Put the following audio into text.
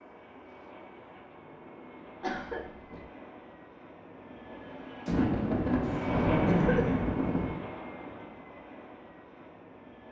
(no speech)